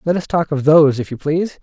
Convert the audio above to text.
Let us talk of those, if you please.